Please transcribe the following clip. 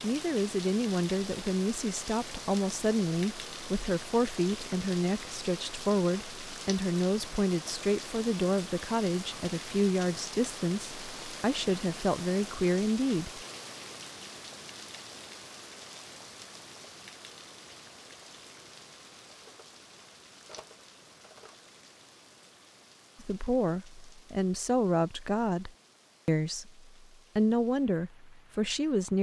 Neither is it any wonder that when Missy stopped almost suddenly, with her forefeet and her neck stretched forward, and her nose pointed straight for the door of the cottage at a few yards' distance, I should have felt very queer indeed. The poor, and so robbed God. And no wonder, for she was near